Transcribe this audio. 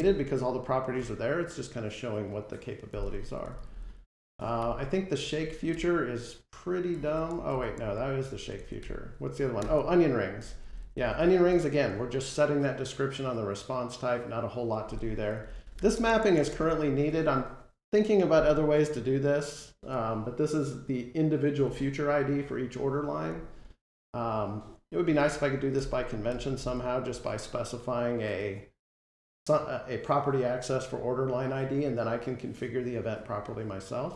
because all the properties are there. It's just kind of showing what the capabilities are. I think the shake future is pretty dumb. Oh wait, no, that is the shake future. What's the other one? Oh, onion rings. Yeah, onion rings, again, we're just setting that description on the response type, not a whole lot to do there. This mapping is currently needed. I'm thinking about other ways to do this, but this is the individual future ID for each order line. It would be nice if I could do this by convention somehow, just by specifying a property access for order line ID, and then I can configure the event properly myself.